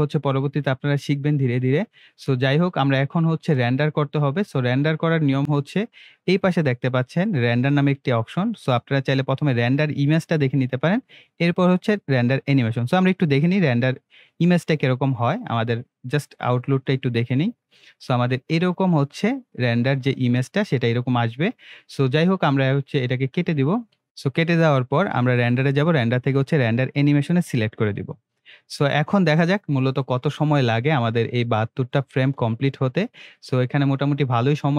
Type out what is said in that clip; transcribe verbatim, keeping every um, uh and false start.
হচ্ছে পরবর্তীতে আপনারা শিখবেন ধীরে, ধীরে। সো যাই হোক আমরা এখন হচ্ছে রেন্ডার করতে হবে। সো রেন্ডার করার নিয়ম হচ্ছে এই পাশে দেখতে পাচ্ছেন রেন্ডার নামে একটি অপশন। সো আপনারা চাইলে প্রথমে রেন্ডার ইমেজটা দেখে নিতে পারেন। এরপর হচ্ছে রেন্ডার অ্যানিমেশন। সো আমরা একটু দেখে নিই রেন্ডার ইমেজটা কিরকম হয়। আমাদের জাস্ট আউটলুকটা একটু দেখে নিই। সো আমাদের এরকম হচ্ছে রেন্ডার যে ইমেজটা সেটা এরকম আসবে। সো যাই হোক আমরা হচ্ছে এটাকে কেটে দিব। সো কেটে দেওয়ার পর আমরা রেন্ডারে যাব। রেন্ডার থেকে হচ্ছে রেন্ডার অ্যানিমেশনে সিলেক্ট করে দিব। সো এখন দেখা যাক মূলত কত সময় লাগে আমাদের এই বাহাত্তরটা ফ্রেম কমপ্লিট হতে। সো এখানে মোটামুটি ভালোই সময়